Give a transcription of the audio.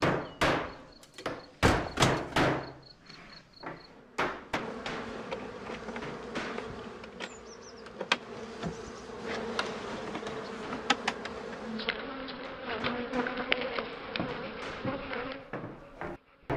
(no speech)